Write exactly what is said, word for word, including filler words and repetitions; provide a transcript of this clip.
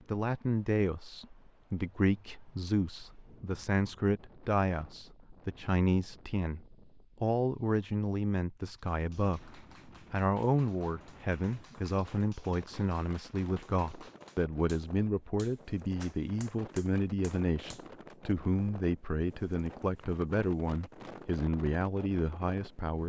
The Latin Deus, the Greek Zeus, the Sanskrit Dayas, the Chinese Tian, all originally meant the sky above, and our own word heaven is often employed synonymously with God. That what has been reported to be the evil divinity of a nation, to whom they pray to the neglect of a better one, is in reality the highest power